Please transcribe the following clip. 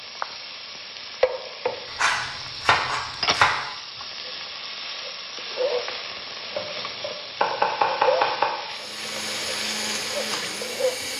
(no speech)